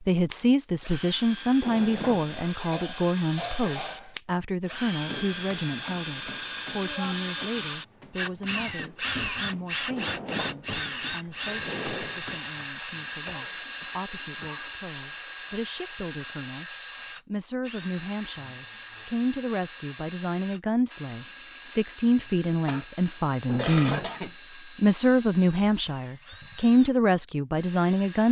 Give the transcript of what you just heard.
They had seized this position some time before and called it Gorham's Post, after the colonel whose regiment held it. 14 years later there was another and more famous Gorham's Post on the south shore of the St. Lawrence near Quebec, opposite Wilkes Cove. But a shipbuilder colonel, Meserve of New Hampshire, came to the rescue by designing a gun sleigh 16 feet in length and 5 in beam. Meserve of New Hampshire came to the rescue by designing a gun